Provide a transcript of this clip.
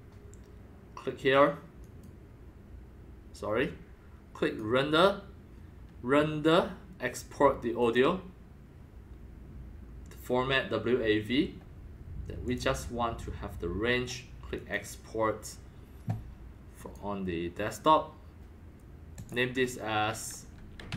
Click here. Sorry. Click render. Render. Export the audio. Format WAV. Then we just want to have the range. Click export on the desktop. Name this as